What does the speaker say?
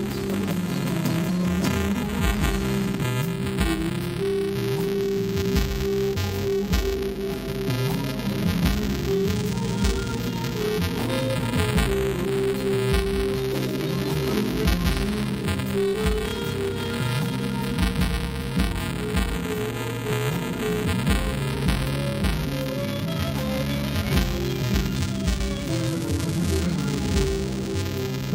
(no speech)